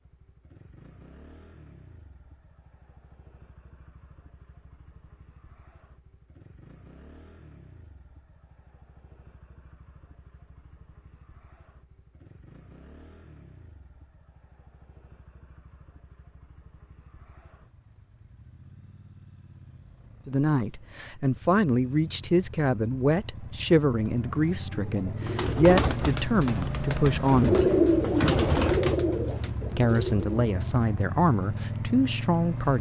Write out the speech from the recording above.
The night, and finally reached his cabin, wet, shivering, and grief-stricken, yet determined to push onward. Garrisoned to lay aside their armor, two strong parties